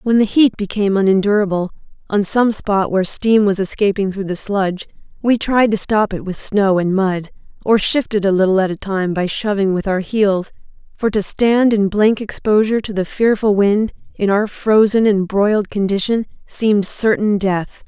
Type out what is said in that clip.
When the heat became unendurable, on some spot where steam was escaping through the sludge, we tried to stop it with snow and mud, or shifted a little at a time by shoving with our heels, for to stand in blank exposure to the fearful wind in our frozen and broiled condition seemed certain death.